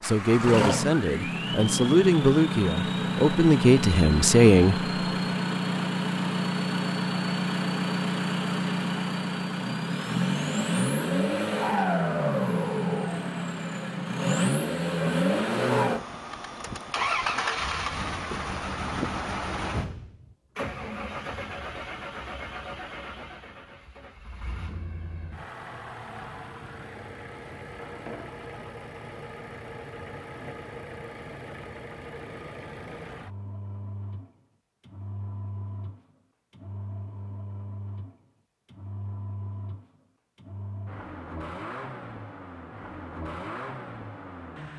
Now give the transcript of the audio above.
So Gabriel descended, and saluting Bulukiya, opened the gate to him, saying,